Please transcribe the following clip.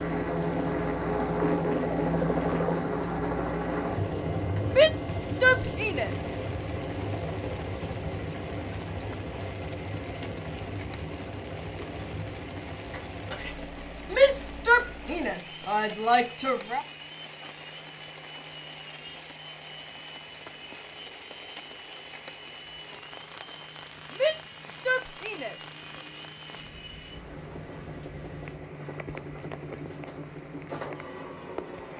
Mr. Penis! Mr. Penis, I'd like to wrap. Mr. Penis!